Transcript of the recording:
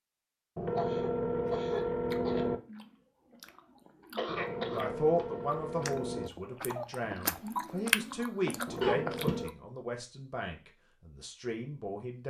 I thought that one of the horses would have been drowned, for he was too weak to gain a footing on the western bank, and the stream bore him down.